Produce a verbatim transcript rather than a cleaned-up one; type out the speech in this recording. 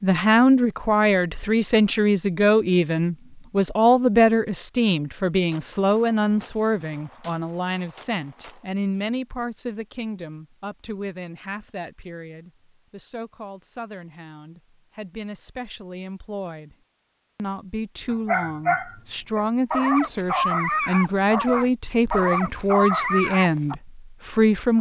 The hound required three centuries ago even was all the better esteemed for being slow and unswerving on a line of scent, and in many parts of the kingdom up to within half that period the so-called Southern hound had been especially employed. Not be too long, strong at the insertion and gradually tapering towards the end, free from